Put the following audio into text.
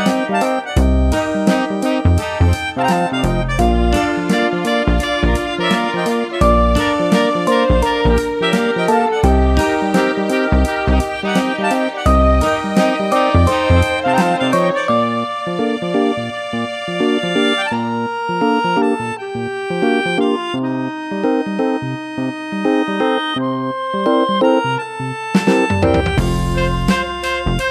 (no speech)